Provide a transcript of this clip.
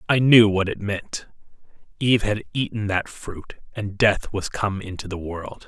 I knew what it meant. Eve had eaten that fruit, and death was come into the world.